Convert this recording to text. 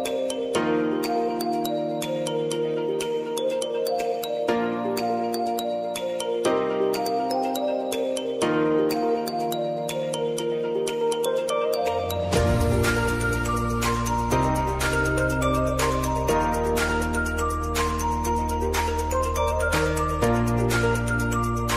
(no speech)